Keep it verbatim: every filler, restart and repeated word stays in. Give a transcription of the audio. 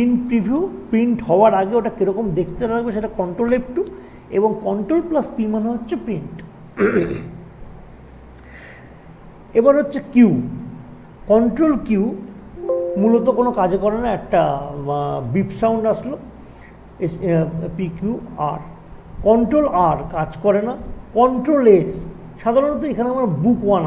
Print preview print হওয়ার আগে ওটা কীরকম দেখতে লাগবে সেটা কন্ট্রোল এফ টু এবং কন্ট্রোল প্লাস পি মানে হচ্ছে প্রিন্ট। এবার হচ্ছে কিউ, কন্ট্রোল কিউ মূলত কোনো কাজে করে না, একটা বিপ সাউন্ড আসলো পি কিউ আর। কন্ট্রোল আর কাজ করে না। কন্ট্রোল এস সাধারণত এখানে আমরা বুক ওয়ান